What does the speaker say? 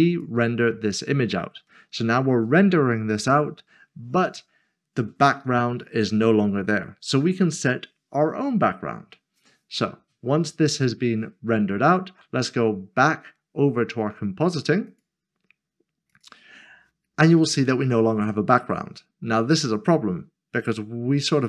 render this image out. So now we're rendering this out, but the background is no longer there. So we can set our own background. So once this has been rendered out, let's go back over to our compositing. And you will see that we no longer have a background. Now this is a problem because we sort